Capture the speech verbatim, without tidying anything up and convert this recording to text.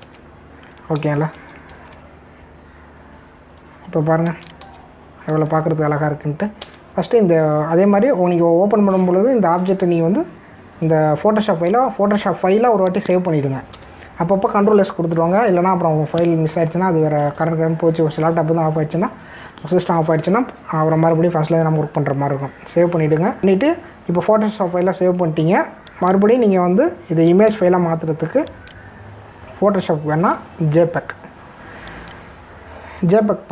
ஓகேங்களா? இப்போ பாருங்கள் எவ்வளோ பார்க்குறதுக்கு அழகாக இருக்குன்ட்டு. ஃபஸ்ட்டு இந்த அதே மாதிரி நீங்கள் ஓப்பன் பண்ணும்பொழுது இந்த ஆப்ஜெக்ட்டை நீங்கள் வந்து இந்த ஃபோட்டோஷாப் ஃபைலாக ஃபோட்டோஷாப் ஃபைலாக ஒரு வாட்டி சேவ் பண்ணிவிடுங்க. அப்பப்போ கண்ட்ரோல் எஸ் கொடுத்துருவாங்க. இல்லைனா அப்புறம் ஃபைல் மிஸ் ஆகிடுச்சுன்னா அது வேறு கரண்ட் கரண்ட் போச்சு, ஒரு லேப்டாப் தான் ஆஃப் ஆகிடுச்சுன்னா சிஸ்டம் ஆஃப் ஆகிடுச்சுன்னா அப்புறம் மறுபடியும் ஃபஸ்ட்லேருந்து நம்ம ஒர்க் பண்ணுற மாதிரி இருக்கும். சேவ் பண்ணிவிடுங்க. பண்ணிவிட்டு இப்போ ஃபோட்டோஷாப் ஃபைலாக சேவ் பண்ணிட்டீங்க. மறுபடியும் நீங்கள் வந்து இதை இமேஜ் ஃபைலாக மாற்றுறதுக்கு ஃபோட்டோஷாப் வேணால் ஜேபெக் ஜேபெக்